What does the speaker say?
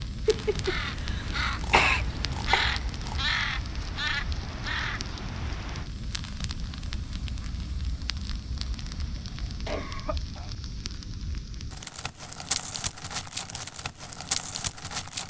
(no speech)